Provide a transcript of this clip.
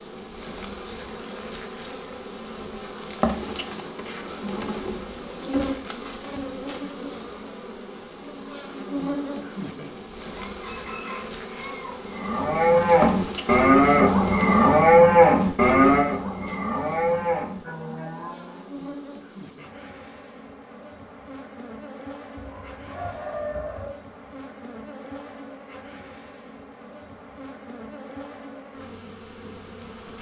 (no speech)